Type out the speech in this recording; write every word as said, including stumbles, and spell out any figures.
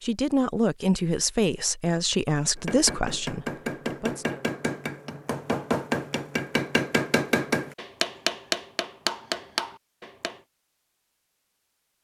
She did not look into his face as she asked this question, but still.